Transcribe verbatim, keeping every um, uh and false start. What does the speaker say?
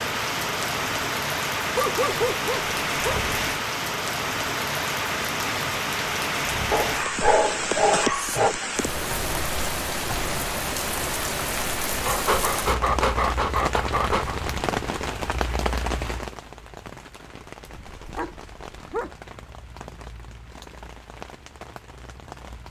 (no speech)